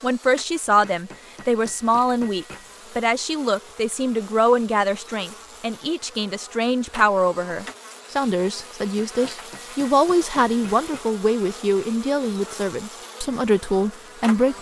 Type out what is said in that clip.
When first she saw them, they were small and weak, but as she looked, they seemed to grow and gather strength, and each gained a strange power over her. "Saunders," said Eustace, "you've always had a wonderful way with you in dealing with servants. Some other tool, and break